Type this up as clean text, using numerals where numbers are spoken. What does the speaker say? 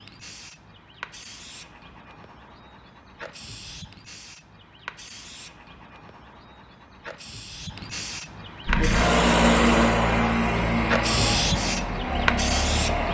(no speech)